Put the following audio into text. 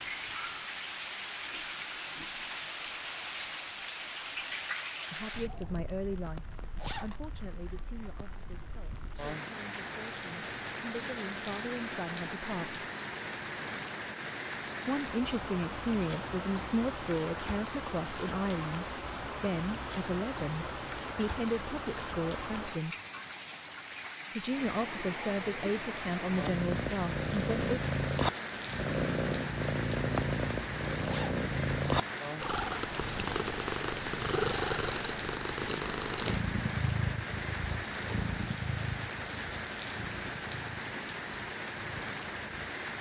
The happiest of my early life. Unfortunately, the senior officer's health showed signs of worsening, and again father and son had to part. One interesting experience was in a small school at Carrickacross in Ireland. Then, at 11, he attended public school at Hampden. The junior officer served as aide-de-camp on the general staff and went with